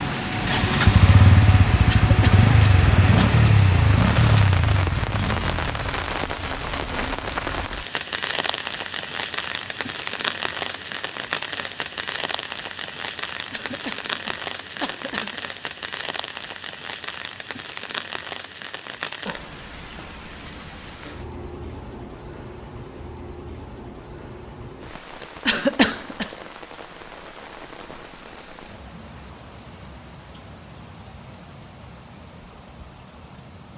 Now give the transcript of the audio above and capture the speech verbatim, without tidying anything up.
(no speech)